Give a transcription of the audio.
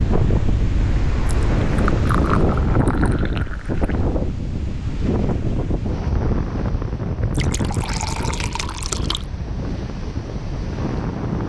(no speech)